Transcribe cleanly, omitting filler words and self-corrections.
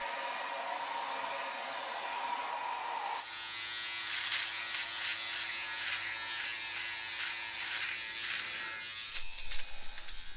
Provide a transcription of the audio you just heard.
(no speech)